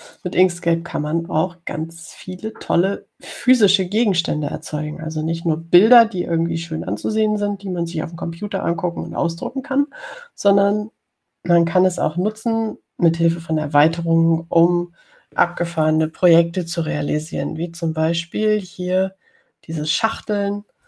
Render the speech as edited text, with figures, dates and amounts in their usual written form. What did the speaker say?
Mit Inkscape kann man auch ganz viele tolle physische Gegenstände erzeugen. Also nicht nur Bilder, die irgendwie schön anzusehen sind, die man sich auf dem Computer angucken und ausdrucken kann, sondern man kann es auch nutzen, mithilfe von Erweiterungen, um abgefahrene Projekte zu realisieren, wie zum Beispiel hier diese Schachteln,